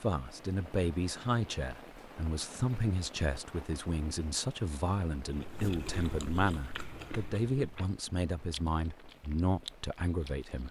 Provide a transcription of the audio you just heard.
fast in a baby's high chair and was thumping his chest with his wings in such a violent and ill-tempered manner that Davy at once made up his mind not to aggravate him.